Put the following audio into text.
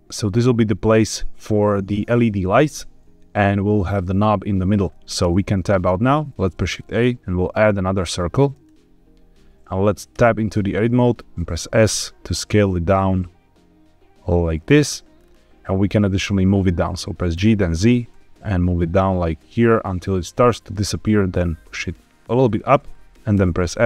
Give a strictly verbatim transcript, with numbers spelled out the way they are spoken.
So this will be the place for the L E D lights, and we'll have the knob in the middle. So we can tab out now. Let's press Shift A and we'll add another circle. Now let's tab into the edit mode and press S to scale it down like this. And we can additionally move it down. So press G, then Z, and move it down like here until it starts to disappear. Then push it a little bit up and then press